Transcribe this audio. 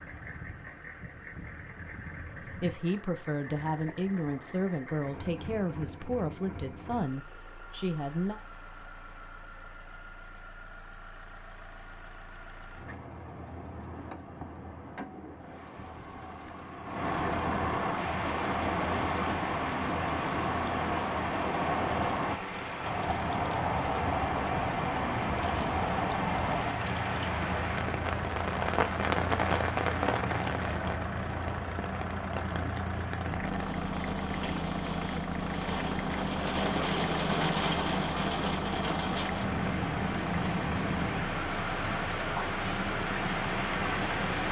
If he preferred to have an ignorant servant girl take care of his poor afflicted son, she had not.